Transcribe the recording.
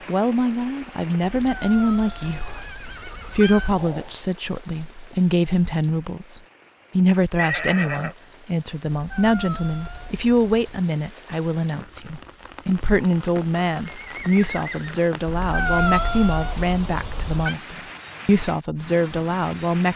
"Well, my lad, I've never met anyone like you," Fyodor Pavlovitch said shortly, and gave him 10 rubles. "He never thrashed anyone," answered the monk. "Now, gentlemen, if you will wait a minute, I will announce you." "Impertinent old man!" Miusov observed aloud, while Maximov ran back to the monastery.